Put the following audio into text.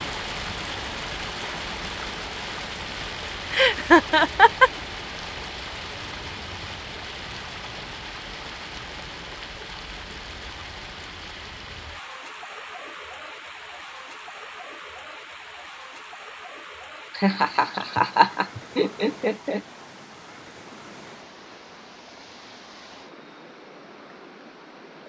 (no speech)